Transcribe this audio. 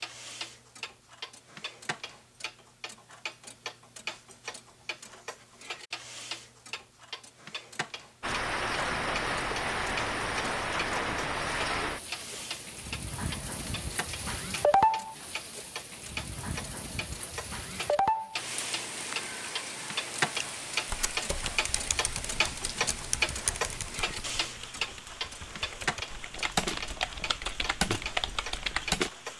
(no speech)